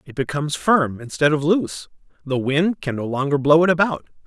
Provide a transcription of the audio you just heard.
It becomes firm instead of loose. The wind can no longer blow it about.